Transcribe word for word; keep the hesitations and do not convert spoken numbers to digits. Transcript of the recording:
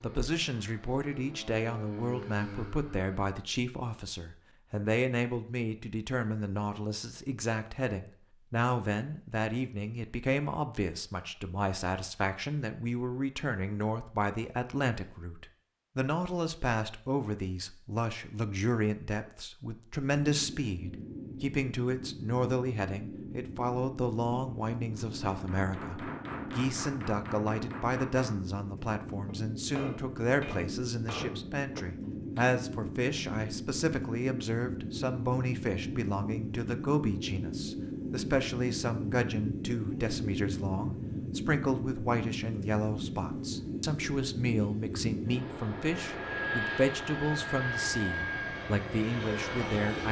The positions reported each day on the world map were put there by the chief officer, and they enabled me to determine the Nautilus's exact heading. Now then, that evening, it became obvious, much to my satisfaction, that we were returning north by the Atlantic route. The Nautilus passed over these lush, luxuriant depths with tremendous speed. Keeping to its northerly heading, it followed the long windings of South America. Geese and duck alighted by the dozens on the platforms and soon took their places in the ship's pantry. As for fish, I specifically observed some bony fish belonging to the goby genus, especially some gudgeon two decimeters long, sprinkled with whitish and yellow spots. Sumptuous meal mixing meat from fish with vegetables from the sea, like the English with their